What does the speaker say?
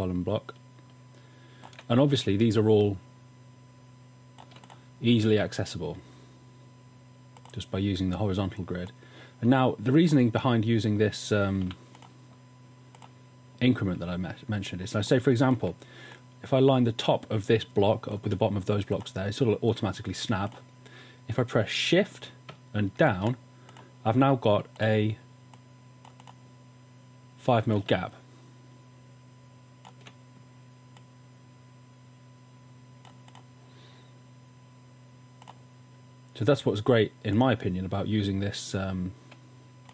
column block. And obviously these are all easily accessible just by using the horizontal grid. And now the reasoning behind using this increment that I mentioned is, so say for example, if I line the top of this block up with the bottom of those blocks there, it sort of automatically snap. If I press Shift and down, I've now got a 5mm gap. So that's what's great, in my opinion, about using this